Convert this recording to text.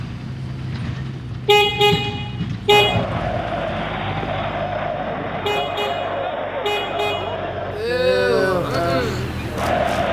(no speech)